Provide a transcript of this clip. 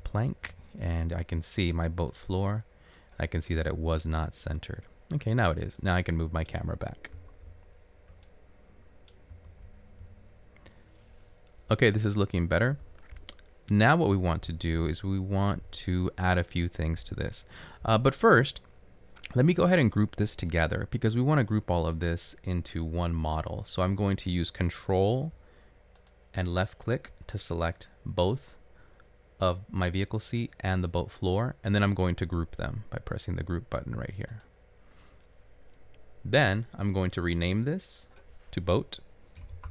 plank, and I can see my boat floor. I can see that it was not centered. Okay, now it is. Now I can move my camera back. Okay, this is looking better. Now what we want to do is we want to add a few things to this. But first, let me go ahead and group this together because we want to group all of this into one model. So I'm going to use Control and left click to select both of my vehicle seat and the boat floor, and then I'm going to group them by pressing the group button right here. Then I'm going to rename this to boat.